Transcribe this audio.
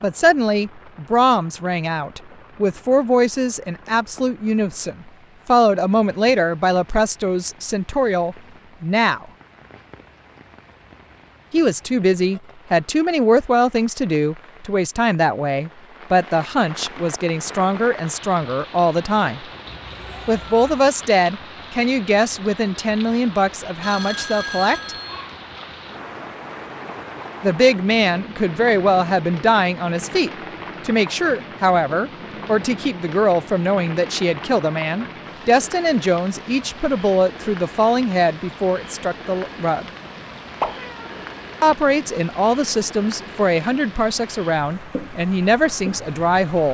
But suddenly, Brahms rang out, with 4 voices in absolute unison, followed a moment later by Lepresto's stentorial "Now." He was too busy, had too many worthwhile things to do, to waste time that way, but the hunch was getting stronger and stronger all the time. With both of us dead, can you guess within $10 million of how much they'll collect? The big man could very well have been dying on his feet. To make sure, however, or to keep the girl from knowing that she had killed a man, Destin and Jones each put a bullet through the falling head before it struck the rug. Operates in all the systems for 100 parsecs around, and he never sinks a dry hole.